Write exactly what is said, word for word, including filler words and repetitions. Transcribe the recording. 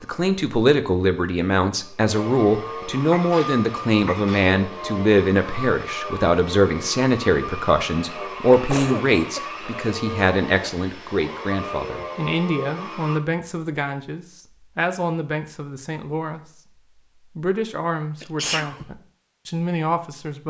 The claim to political liberty amounts, as a rule, to no more than the claim of a man to live in a parish without observing sanitary precautions or paying rates because he had an excellent great-grandfather. In India, on the banks of the Ganges, as on the banks of the Saint Lawrence, British arms were triumphant, and many officers